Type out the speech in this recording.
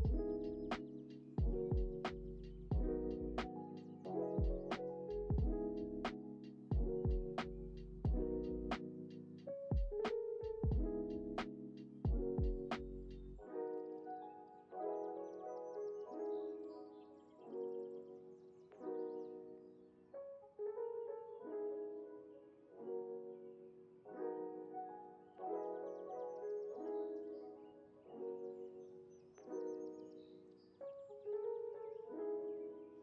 (no speech)